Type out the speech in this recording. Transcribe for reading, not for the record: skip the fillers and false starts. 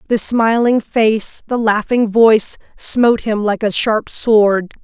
The smiling face, the laughing voice smote him like a sharp sword.